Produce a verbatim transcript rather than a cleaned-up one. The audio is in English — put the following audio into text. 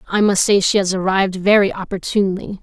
I must say she has arrived very opportunely.